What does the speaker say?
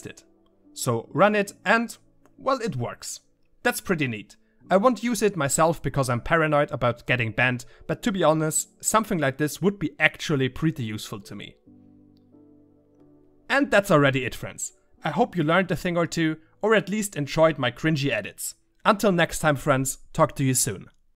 it. So run it and, well, it works. That's pretty neat. I won't use it myself because I'm paranoid about getting banned, but to be honest, something like this would be actually pretty useful to me. And that's already it, friends. I hope you learned a thing or two, or at least enjoyed my cringy edits. Until next time, friends, talk to you soon.